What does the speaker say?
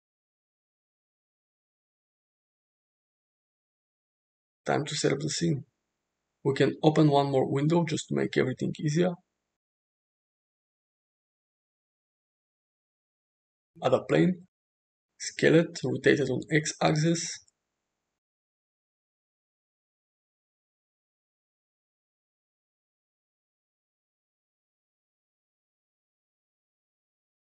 Time to set up the scene. We can open one more window just to make everything easier. Add a plane, scale it, rotate it on X-axis.